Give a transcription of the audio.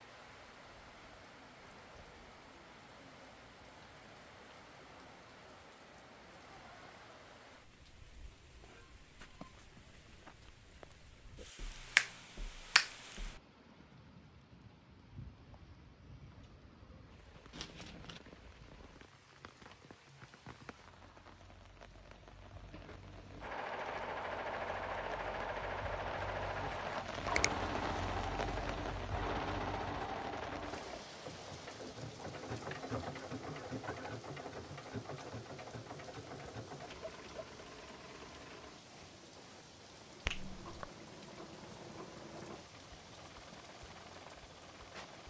(no speech)